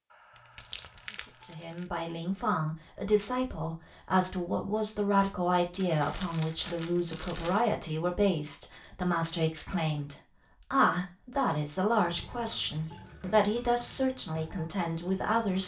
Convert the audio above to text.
I put to him by Lin Fang, a disciple, as to what was the radical idea upon which the rules of propriety were based, the Master exclaimed, "Ah, that is a large question, that he does certainly contend with others